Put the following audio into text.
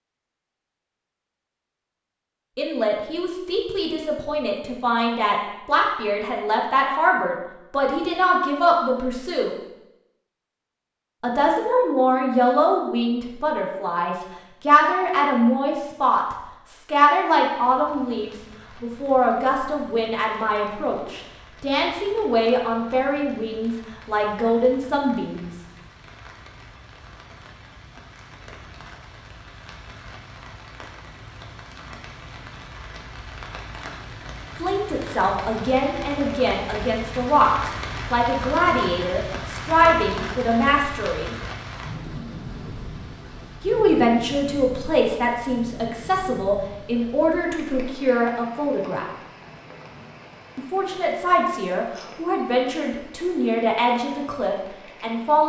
inlet, he was deeply disappointed to find that Blackbeard had left at Harvard, but he did not give up the pursuit. A dozen or more yellow-winged butterflies gathered at a moist spot, scattered like autumn leaves before a gust of wind at my approach, dancing away on fairy wings like golden sunbeams. Flings itself again and again against the rocks, like a gladiator striving for the mastery. Here we venture to a place that seems accessible in order to procure a photograph. Unfortunate sightseer who had ventured too near the edge of the cliff and fallen